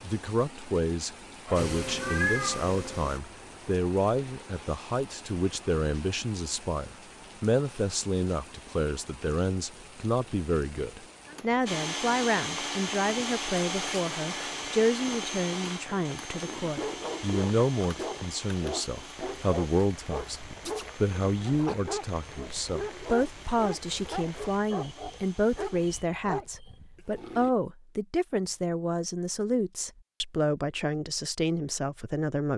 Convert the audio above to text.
The corrupt ways by which in this our time they arrive at the height to which their ambitions aspire, manifestly enough declares that their ends cannot be very good. Now then, fly round, and driving her prey before her, Josie returned in triumph to the court. You are no more to concern yourself how the world talks of you, but how you are to talk to yourself. Both paused as she came flying in, and both raised their hats. But oh, the difference there was in the salutes. Blow by trying to sustain himself with another mug